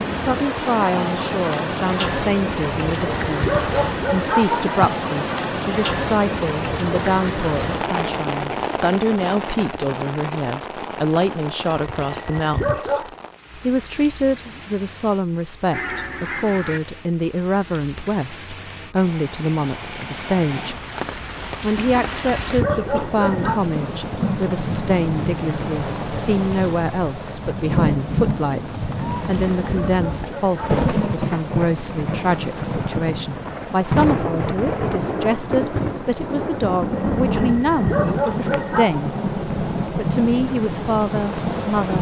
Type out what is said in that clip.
A sudden cry on the shore sounded plaintive in the distance, and ceased abruptly, as if stifled in the downpour of sunshine. Thunder now peeped over her head, and lightning shot across the mountains. He was treated with a solemn respect accorded in the irreverent West only to the monarchs of the stage, and he accepted the profound homage with a sustained dignity seen nowhere else but behind the footlights and in the condensed falseness of some grossly tragic situation. By some authorities it is suggested that it was the dog which we now know as the Great Dane, but to me he was father, mother,